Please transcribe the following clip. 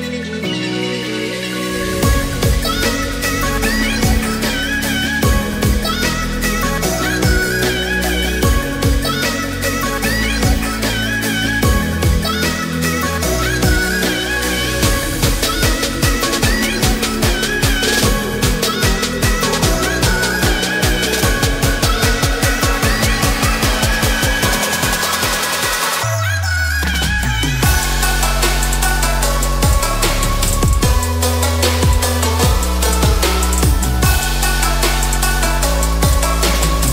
(no speech)